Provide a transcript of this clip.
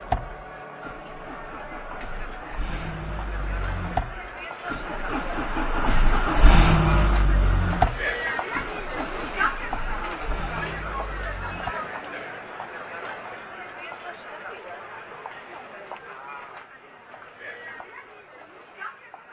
(no speech)